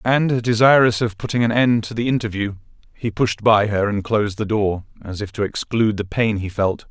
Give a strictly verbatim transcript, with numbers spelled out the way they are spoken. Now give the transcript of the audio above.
and, desirous of putting an end to the interview, he pushed by her and closed the door, as if to exclude the pain he felt.